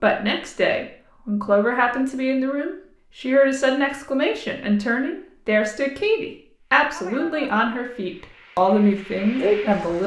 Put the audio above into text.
But next day, when Clover happened to be in the room, she heard a sudden exclamation, and turning, there stood Katie, absolutely on her feet. All the new things and the